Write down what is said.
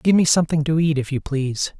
Give me something to eat if you please.